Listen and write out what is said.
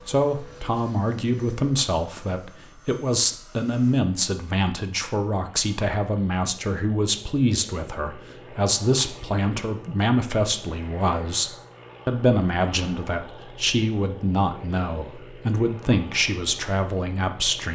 So Tom argued with himself that it was an immense advantage for Roxy to have a master who was pleased with her, as this planter manifestly was. It had been imagined that she would not know, and would think she was traveling upstream.